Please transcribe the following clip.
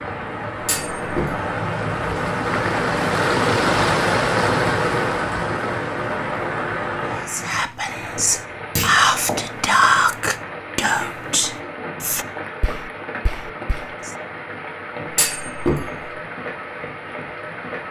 This happens after dark. Don't.